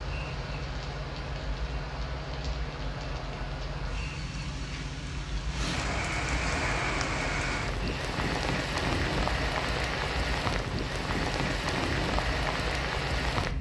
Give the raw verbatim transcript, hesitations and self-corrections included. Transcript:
(no speech)